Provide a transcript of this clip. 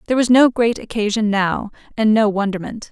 There was no great occasion now, and no wonderment.